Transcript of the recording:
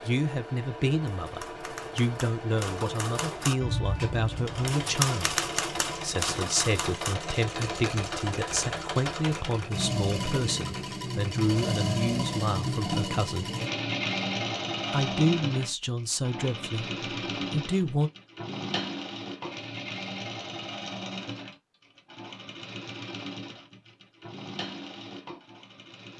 You have never been a mother. You don't know what a mother feels like about her only child, Cecily said with an attempt at dignity that sat quaintly upon her small person, and drew an amused laugh from her cousin. I do miss John so dreadfully. I do want...